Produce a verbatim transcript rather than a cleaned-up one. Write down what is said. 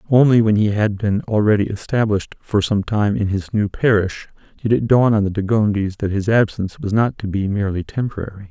only when he had been already established for some time in his new parish did it dawn on the de Gondis that his absence was not to be merely temporary.